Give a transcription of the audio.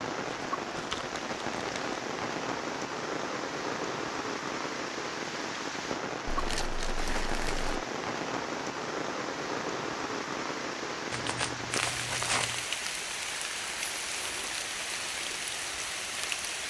(no speech)